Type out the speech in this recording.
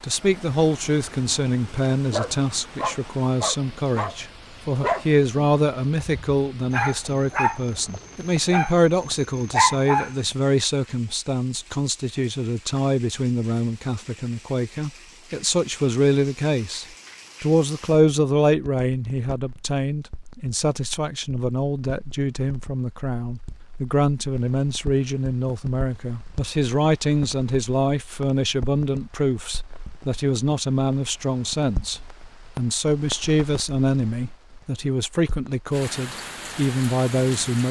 To speak the whole truth concerning Penn is a task which requires some courage, for he is rather a mythical than a historical person. It may seem paradoxical to say that this very circumstance constituted a tie between the Roman Catholic and the Quaker, yet such was really the case. Towards the close of the late reign he had obtained, in satisfaction of an old debt due to him from the Crown, the grant of an immense region in North America, but his writings and his life furnish abundant proofs that he was not a man of strong sense, and so mischievous an enemy that he was frequently courted even by those who